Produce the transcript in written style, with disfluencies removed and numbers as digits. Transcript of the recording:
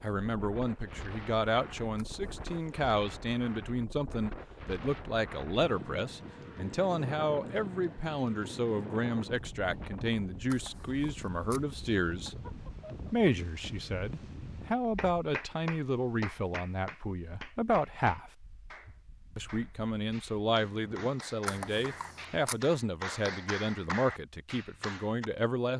I remember one picture he got out showing 16 cows standing between something that looked like a letterpress and telling how every pound or so of Graham's extract contained the juice squeezed from a herd of steers. "Major," she said, "how about a tiny little refill on that puya? About half." Wheat coming in so lively that one settling day, half a dozen of us had to get under the market to keep it from going to everlasting